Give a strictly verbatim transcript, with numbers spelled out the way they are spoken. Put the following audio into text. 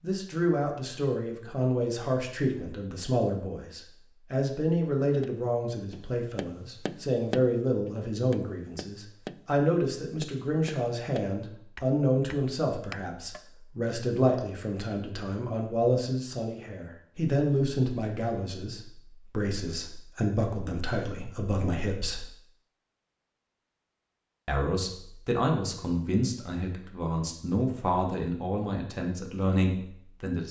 This drew out the story of Conway's harsh treatment of the smaller boys. As Benny related the wrongs of his playfellows, saying very little of his own grievances, I noticed that Mister Grimshaw's hand, unknown to himself perhaps, rested lightly from time to time on Wallace's sunny hair. He then loosened my gallowses braces and buckled them tightly above my hips. Errors that I was convinced I had advanced no farther in all my attempts at learning than the